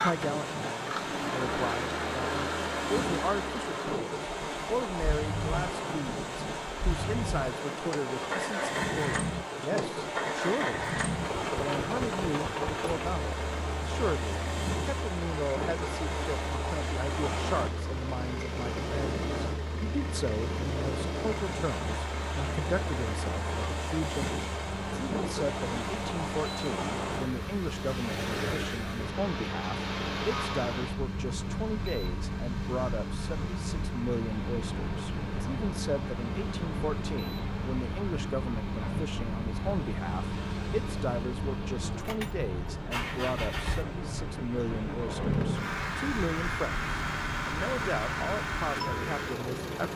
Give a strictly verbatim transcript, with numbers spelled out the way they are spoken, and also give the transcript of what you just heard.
快讲了，我的乖。Those were artificial clothes, ordinary glass beads, whose insides were coated with essence and gold. Yes, surely. But I wanted you what it's all about. Surely, Captain Nemo had to see fit to plant the idea of sharks in the minds of my companions. He did so in the most cordial terms, and conducted himself like a true gentleman. It's even said that in eighteen fourteen, when the English government had a mission on its own behalf, its divers worked just twenty days and brought up seventy-six million oysters. It's even said that in eighteen fourteen, when the English government went fishing on its own behalf, its divers worked just twenty days and brought up seventy-six million oysters. Two million francs. And no doubt all it cost our captain was the effort